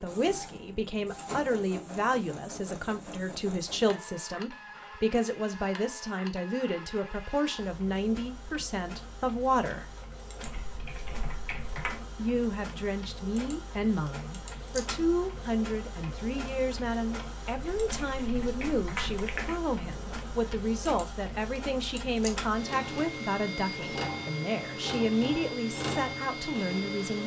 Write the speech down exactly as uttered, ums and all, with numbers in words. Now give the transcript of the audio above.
The whiskey became utterly valueless as a comforter to his chilled system because it was by this time diluted to a proportion of ninety percent of water. You have drenched me and mine for two hundred and three years, madam. Every time he would move, she would follow him, with the result that everything she came in contact with got a ducking. And there, she immediately set out to learn the reason